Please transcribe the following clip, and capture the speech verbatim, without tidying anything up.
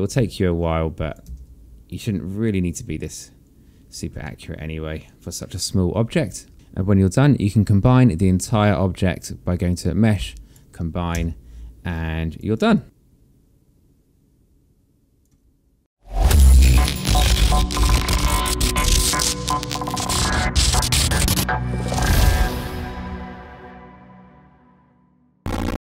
It'll take you a while, but you shouldn't really need to be this super accurate anyway for such a small object. And when you're done, you can combine the entire object by going to Mesh, Combine, and you're done.